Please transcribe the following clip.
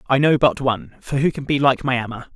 I know but one, for who can be like my Emma?